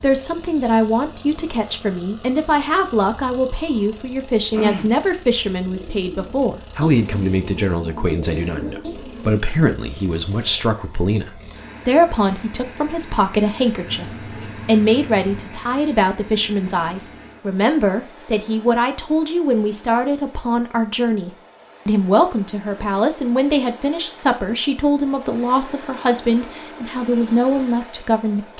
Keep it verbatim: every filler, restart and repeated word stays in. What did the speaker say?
There's something that I want you to catch for me, and if I have luck, I will pay you for your fishing as never fisherman was paid before." How he had come to make the General's acquaintance I do not know, but apparently he was much struck with Polina. Thereupon he took from his pocket a handkerchief, and made ready to tie it about the fisherman's eyes. "Remember," said he, "what I told you when we started upon our journey." He bade him welcome to her palace, and when they had finished supper she told him of the loss of her husband, and how there was no one left to govern the